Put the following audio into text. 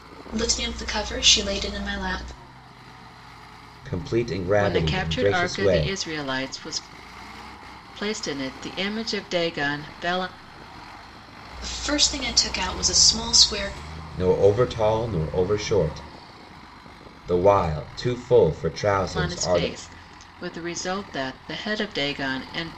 Lifting up the cover, she laid it in my lap. Complete in gravity. When the captured ark of the Israelites was placed in it, the image of Dagon fell on. The first thing I took out was a small square. Nor over tall, nor over short. The while, too full for trousers on his face, with the result that the head of Dagon and